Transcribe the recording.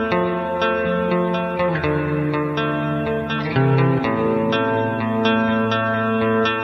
(no speech)